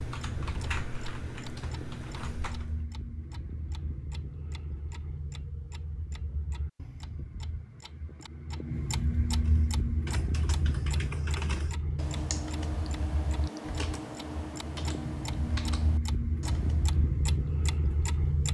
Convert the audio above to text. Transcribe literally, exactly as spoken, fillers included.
(no speech)